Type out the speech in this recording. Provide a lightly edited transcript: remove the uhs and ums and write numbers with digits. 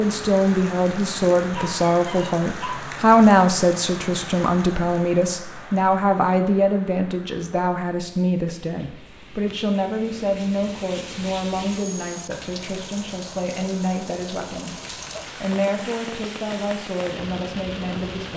stone beheld his sword with a sorrowful heart. How now, said Sir Tristram unto Palomides, now have I thee at advantage as thou hadst me this day. But it shall never be said in no courts, nor among good knights, that Sir Tristram shall slay any knight that is weaponed. And therefore take thou thy sword, and let us make an end of this battle.